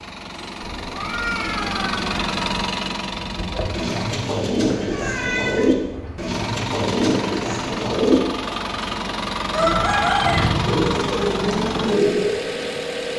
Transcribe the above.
(no speech)